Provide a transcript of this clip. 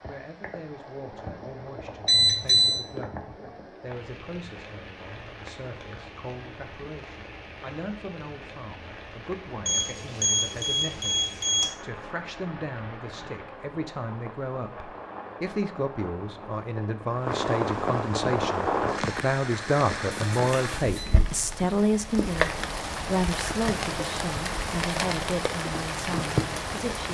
Wherever there is water or moisture on the face of the globe, there is a process going on at the surface called evaporation. I learned from an old farmer a good way of getting rid of a bed of nettles, to thrash them down with a stick every time they grow up. If these globules are in an advanced stage of condensation, the cloud is darker and more opaque. As steadily as can be, rather slow to the show, and it had a good time inside, as if she